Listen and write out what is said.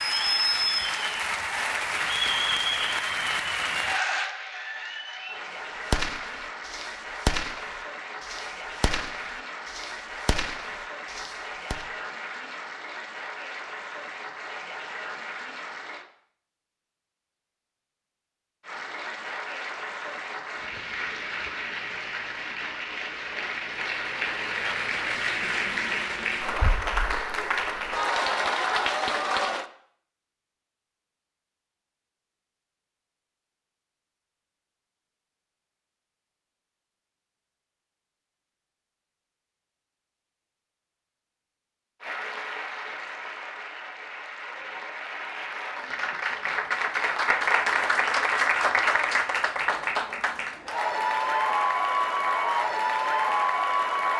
(no speech)